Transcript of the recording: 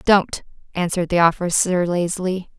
"Don't," answered the officer lazily.